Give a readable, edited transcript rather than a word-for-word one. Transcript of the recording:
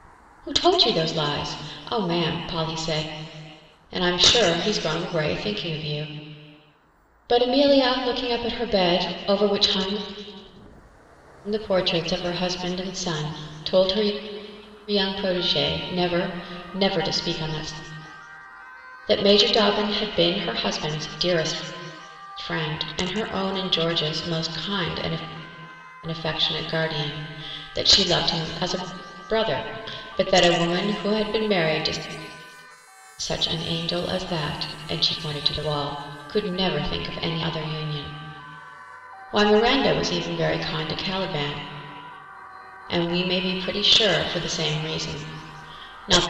"Who told you those lies?" "Oh, ma'am," Polly said, "and I'm sure he's grown gray thinking of you." But Amelia, looking up at her bed, over which hung the portraits of her husband and son, told her young protégé never to speak on that Major Dobbin had been her husband's dearest friend, and her own and George's most kind and affectionate guardian, that she loved him as a brother, but that a woman who had been married to such an angel as that, and she pointed to the wall, could never think of any other union. Why, Miranda was even very kind to Caliban, and we may be pretty sure for the same reason. Not